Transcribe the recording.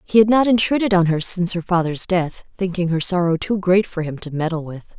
He had not intruded on her since her father's death, thinking her sorrow too great for him to meddle with.